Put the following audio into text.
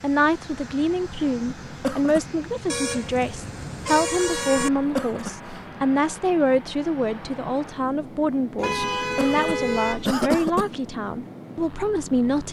a knight with a gleaming plume, and most magnificently dressed, held him before him on the horse, and thus they rode through the wood to the old town of Badenbosch, and that was a large and very lively town. You will promise me not